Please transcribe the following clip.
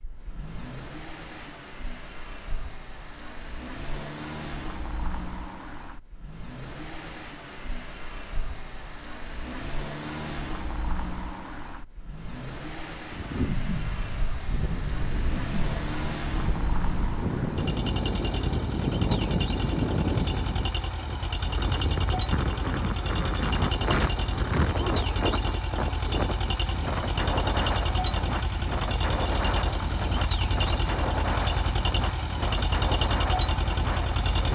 (no speech)